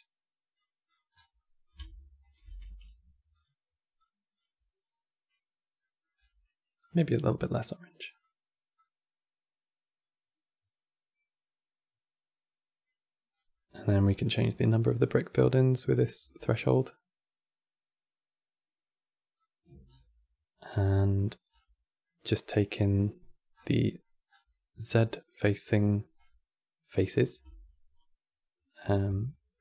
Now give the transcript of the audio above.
Maybe a little bit less orange. And then we can change the number of the brick buildings with this threshold. And just take in the Z facing faces.